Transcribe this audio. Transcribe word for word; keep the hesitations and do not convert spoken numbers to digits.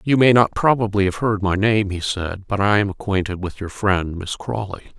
"You may not probably have heard my name," he said, "but I am acquainted with your friend, Miss Crawley."